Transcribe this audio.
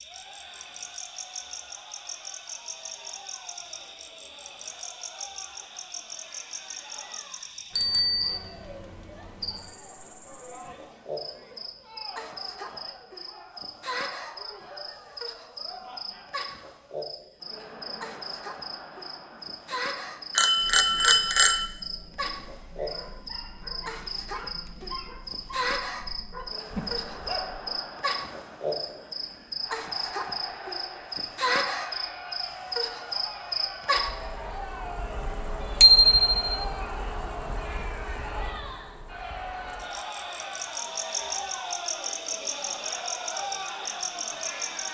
(no speech)